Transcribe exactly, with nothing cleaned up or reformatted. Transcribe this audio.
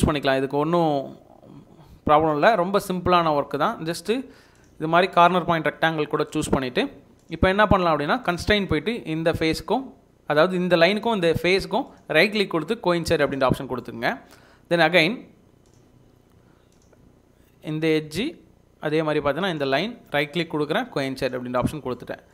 பண்ணிக்கலாம். இதுக்கு ஒன்றும் ப்ராப்ளம் இல்லை, ரொம்ப சிம்பிளான ஒர்க்கு தான். ஜஸ்ட்டு இது மாதிரி கார்னர் பாயிண்ட் ரெக்டாங்கிள் கூட சூஸ் பண்ணிவிட்டு இப்போ என்ன பண்ணலாம் அப்படின்னா கன்ஸ்ட்ரைன் போய்ட்டு இந்த ஃபேஸ்க்கும் அதாவது இந்த லைனுக்கும் இந்த ஃபேஸ்க்கும் ரைட் கிளிக் கொடுத்து கோயின்சைட் அப்படின்ற ஆப்ஷன் கொடுத்துங்க. தென் அகைன் இந்த எட்ஜி அதே மாதிரி பார்த்தீங்கன்னா இந்த லைன் ரைட் கிளிக் கொடுக்குறேன் கோயின்சைட் அப்படின்ற ஆப்ஷன் கொடுத்துட்டேன்.